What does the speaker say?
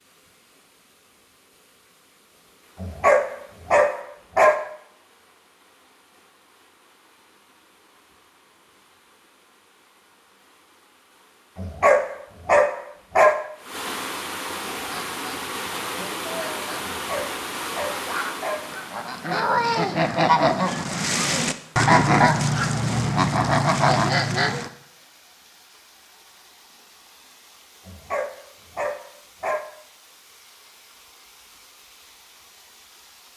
(no speech)